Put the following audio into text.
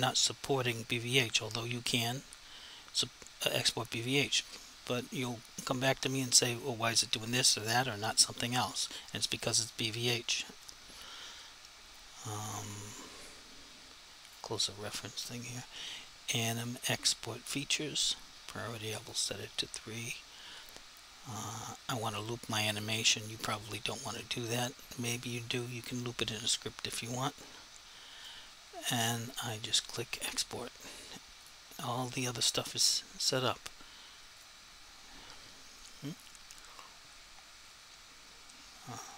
not supporting BVH, although you can export BVH. But you'll come back to me and say, well, why is it doing this or that or not something else? And it's because it's BVH. Close a reference thing here. Anim export features. Priority, I will set it to 3. I want to loop my animation. You probably don't want to do that. Maybe you do. You can loop it in a script if you want. And I just click export. All the other stuff is set up.